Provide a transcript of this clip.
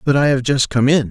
But I have just come in.